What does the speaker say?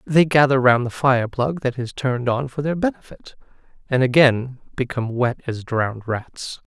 they gather round the fire plug that is turned on for their benefit, and again become wet as drowned rats.